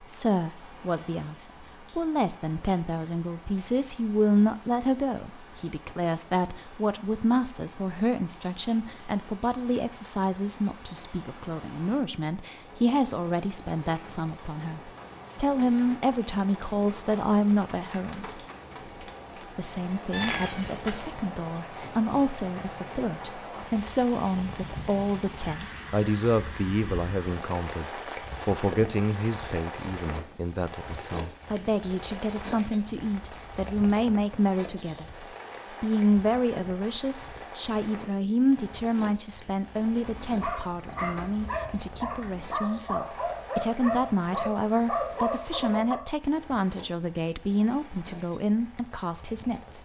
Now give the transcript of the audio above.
"Sir," was the answer, "for less than 10,000 gold pieces he will not let her go. He declares that, what with masters for her instruction, and for bodily exercises, not to speak of clothing and nourishment, he has already spent that sum upon her. Tell him, every time he calls, that I am not at home." The same thing happened at the second door, and also at the third, and so on with all the 10. I deserved the evil I have encountered, for forgetting his fate even in that of his son. "I beg you to get us something to eat, that we may make merry together." Being very avaricious, Scheih Ibrahim determined to spend only the 10th part of the money, and to keep the rest to himself. It happened that night, however, that the fisherman had taken advantage of the gate being open to go in and cast his nets.